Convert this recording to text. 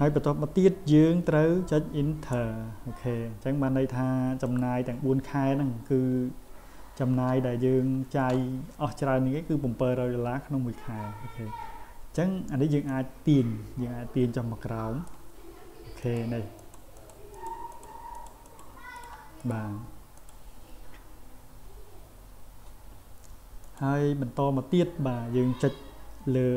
ហើយបន្តមកទៀតយើងត្រូវចុច enter អូខេអញ្ចឹងបានន័យថាចំណាយទាំង4ខែហ្នឹងគឺចំណាយដែលយើងចាយអស់ច្រើននេះគឺ$700ក្នុងមួយខែអូខេអញ្ចឹងអានេះយើងអាចទាញចំមកក្រោមអូខេនេះបាទហើយបន្តមកទៀតបាទយើងចុចលើ